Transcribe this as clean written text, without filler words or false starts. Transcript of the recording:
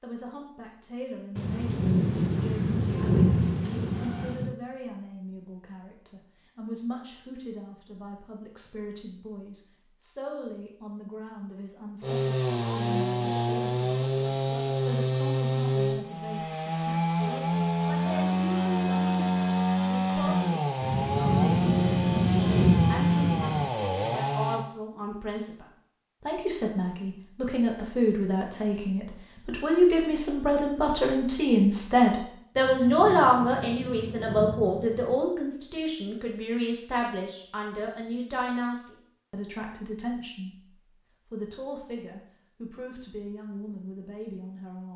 There was a humpbacked tailor in the neighbourhood, James Dew. He was considered a very unamiable character, and was much hooted after by public spirited boys, solely on the ground of his unsatisfactory abilities; so that Tom was not without a basis of fact. "My name is Andrew Humphrey, but also I'm principal." "Thank you," said Maggie, looking at the food without taking it; "but will you give me some bread and butter and tea instead?" There was no longer any reasonable hope that the old constitution could be re-established under a new dynasty. Had attracted attention, for the tall figure, who proved to be a young woman with a baby on her arm,